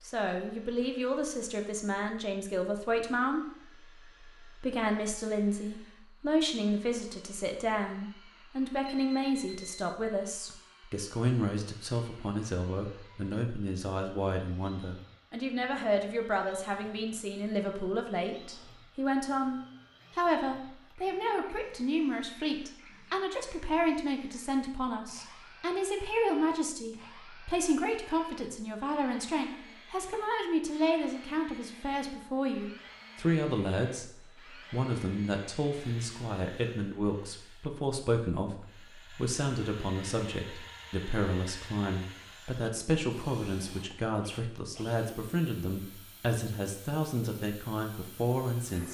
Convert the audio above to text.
So, you believe you're the sister of this man, James Gilverthwaite, ma'am? Began Mr. Lindsay, motioning the visitor to sit down, and beckoning Maisie to stop with us. Gascoigne raised himself upon his elbow, and opened his eyes wide in wonder. And you've never heard of your brothers having been seen in Liverpool of late? He went on. However, they have now equipped a numerous fleet, and are just preparing to make a descent upon us. And His Imperial Majesty, placing great confidence in your valour and strength, has commanded me to lay this account of his affairs before you. 3 other lads, one of them that tall thin squire Edmund Wilkes, before spoken of, was sounded upon the subject, the perilous climb, but that special providence which guards reckless lads befriended them, as it has thousands of their kind before and since.